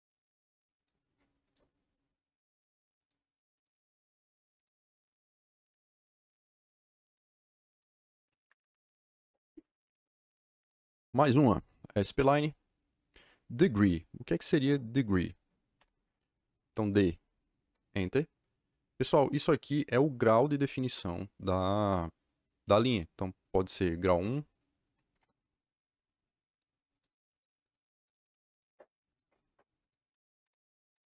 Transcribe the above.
Mais uma, spline. Degree. O que é que seria degree? Então, D, Enter. Pessoal, isso aqui é o grau de definição da linha. Então, pode ser grau 1.